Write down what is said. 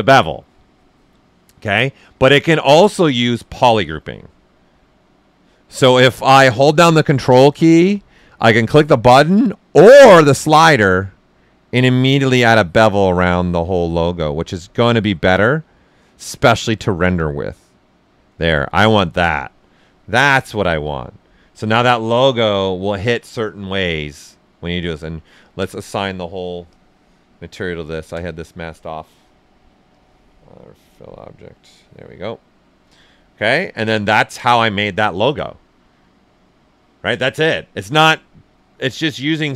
bevel. Okay, but it can also use polygrouping. So if I hold down the control key, I can click the button or the slider and immediately add a bevel around the whole logo, which is going to be better, especially to render with. There, I want that. That's what I want. So now that logo will hit certain ways when you do this. And let's assign the whole material to this. I had this masked off. Fill object. There we go. Okay, and then that's how I made that logo. Right, that's it. It's not, it's just using